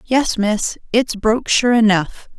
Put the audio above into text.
"Yes, miss, it's broke sure enough."